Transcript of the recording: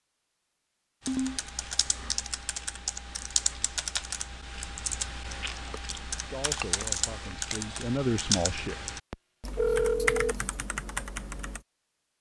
Also, Hawkins is another small ship.